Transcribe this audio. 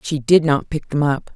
She did not pick them up.